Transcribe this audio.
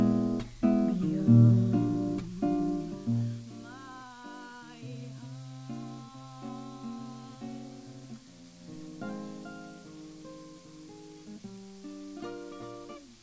(no speech)